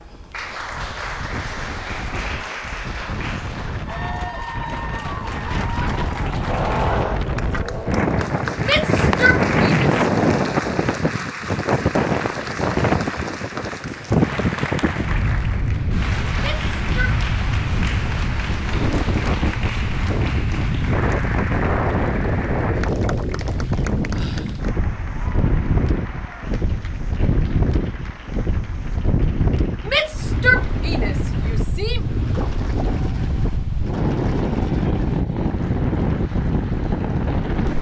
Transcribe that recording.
(no speech)